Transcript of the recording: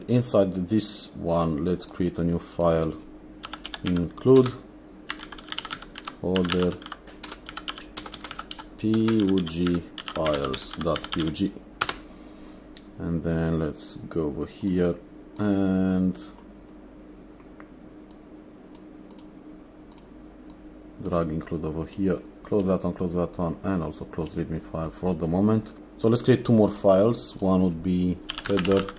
Inside this one, let's create a new file, include folder pug files.pug, and then let's go over here and drag include over here, close that one, and also close readme file for the moment. So let's create two more files. One would be header